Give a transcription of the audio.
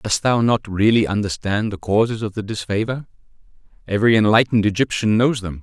Dost thou not really understand the causes of the disfavor? Every enlightened Egyptian knows them.